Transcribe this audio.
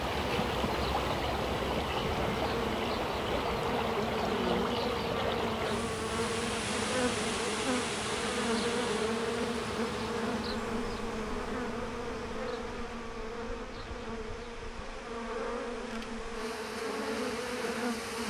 (no speech)